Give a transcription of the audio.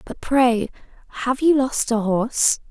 But pray, have you lost a horse?"